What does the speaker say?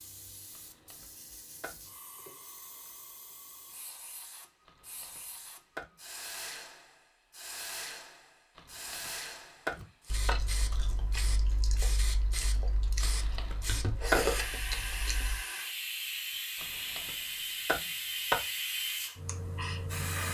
(no speech)